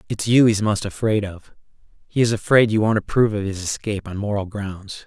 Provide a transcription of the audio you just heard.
It's you he's most afraid of. He is afraid you won't approve of his escape on moral grounds.